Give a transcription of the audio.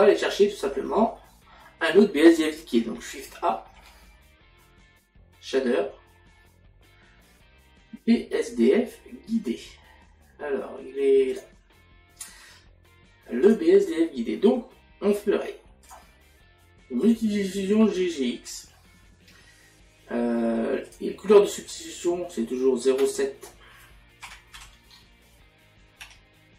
On va aller chercher tout simplement un autre BSDF liquide. Donc Shift A, Shader, BSDF guidé. Alors il est là. Le BSDF guidé. Donc on ferait une multidiffusion GGX. Les couleurs de substitution c'est toujours 07